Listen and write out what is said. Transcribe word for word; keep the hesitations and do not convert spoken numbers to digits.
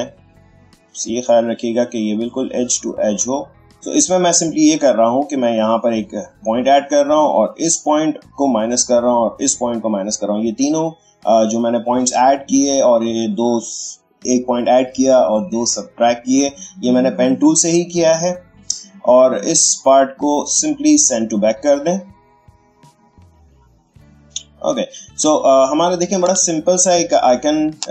ये ख्याल रखिएगा कि ये बिल्कुल एज टू एज हो। तो इसमें मैं सिंपली ये कर रहा हूँ कि मैं यहाँ पर एक पॉइंट ऐड कर रहा हूँ और इस पॉइंट को माइनस कर रहा हूँ और इस पॉइंट को माइनस कर रहा हूँ। ये तीनों जो मैंने पॉइंट्स ऐड किए और ये दो एक पॉइंट ऐड किया और दो सबट्रैक्ट किए, ये मैंने पेन टूल से ही किया है। और इस पार्ट को सिंपली सेंड टू बैक कर दें। ओके, सो हमारा देखें बड़ा सिंपल सा एक आइकन